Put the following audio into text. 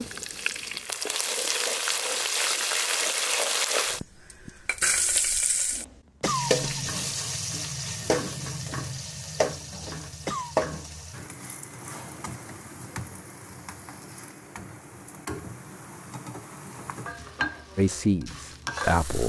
Seeds, apple.